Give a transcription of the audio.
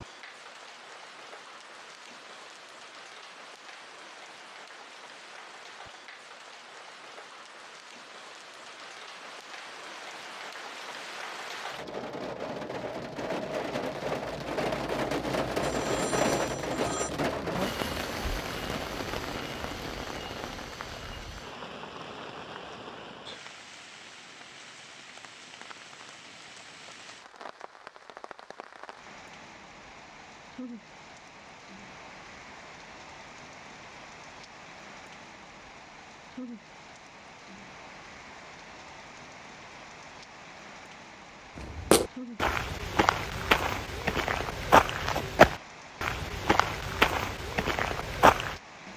(no speech)